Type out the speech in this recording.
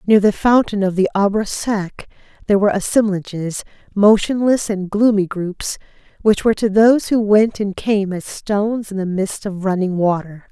Near the fountain of the Arbre Sec there were assemblages, motionless and gloomy groups, which were to those who went and came as stones in the midst of running water.